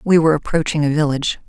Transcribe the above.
We were approaching a village.